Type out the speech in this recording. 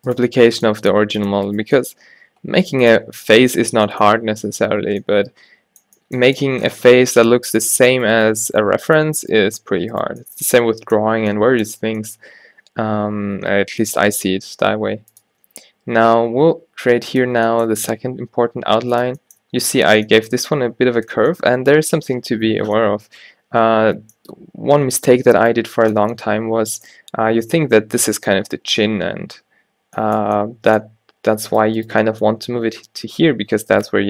replication of the original model, because making a face is not hard necessarily, but making a face that looks the same as a reference is pretty hard. It's the same with drawing and various things. At least I see it that way. Now we'll create here now the second important outline. You see I gave this one a bit of a curve, and there's something to be aware of. One mistake that I did for a long time was you think that this is kind of the chin, and that's why you kind of want to move it to here, because that's where